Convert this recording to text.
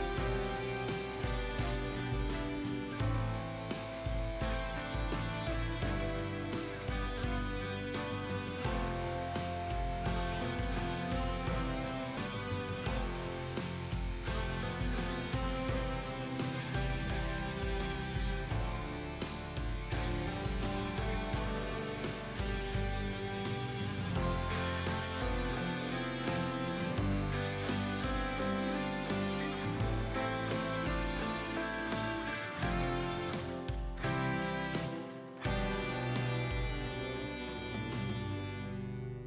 (no speech)